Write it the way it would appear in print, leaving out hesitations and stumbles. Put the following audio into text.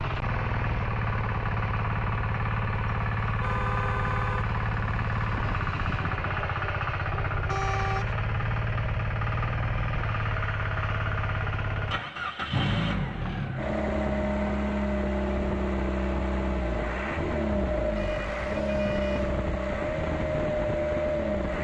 (no speech)